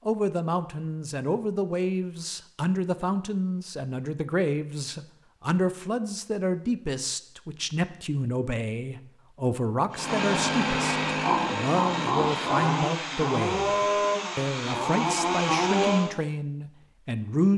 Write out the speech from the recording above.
Over the mountains and over the waves, under the fountains and under the graves, under floods that are deepest, which Neptune obey, over rocks that are steepest, love will find out the way. Affrights thy shrinking train, and rude